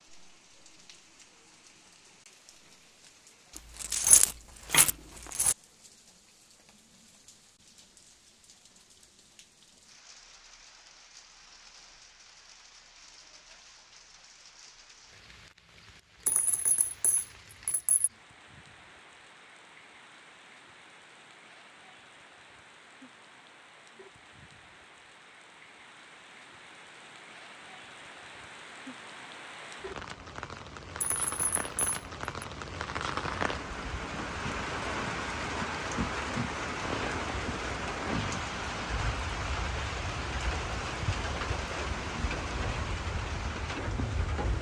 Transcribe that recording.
(no speech)